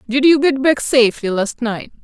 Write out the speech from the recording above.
Did you get back safely last night?